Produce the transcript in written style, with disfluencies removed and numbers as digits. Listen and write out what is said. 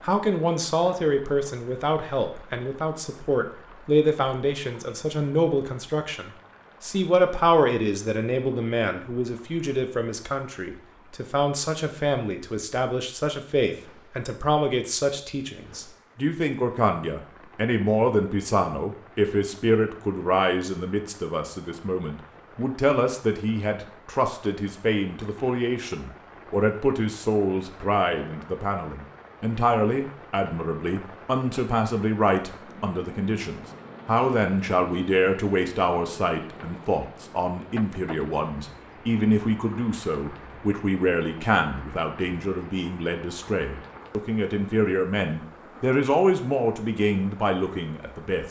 How can one solitary person without help and without support lay the foundations of such a noble construction? See what a power it is that enabled a man who was a fugitive from his country to found such a family, to establish such a faith, and to promulgate such teachings. Do you think Orcagna, any more than Pisano, if his spirit could rise in the midst of us at this moment, would tell us that he had trusted his fame to the foliation, or had put his soul's pride into the paneling? Entirely, admirably, unsurpassably right under the conditions. How then shall we dare to waste our sight and thoughts on inferior ones, even if we could do so, which we rarely can without danger of being led astray? Looking at inferior men, there is always more to be gained by looking at the best.